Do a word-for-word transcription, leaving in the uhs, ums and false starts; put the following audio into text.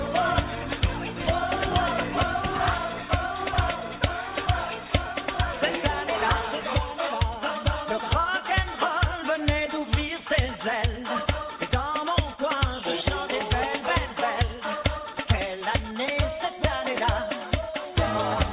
(no speech)